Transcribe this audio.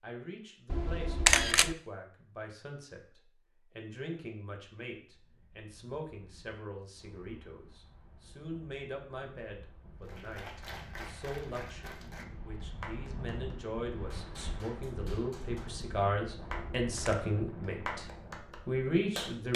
I reached the place of my bivouac by sunset, and drinking much mate, and smoking several cigaritos, soon made up my bed for the night. The sole luxury which these men enjoyed was smoking the little paper cigars and sucking mate. We reached the